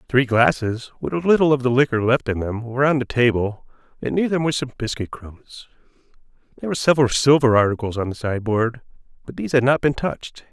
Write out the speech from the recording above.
3 glasses, with a little of the liquor left in them, were on the table, and near them were some biscuit crumbs. There were several silver articles on the sideboard, but these had not been touched.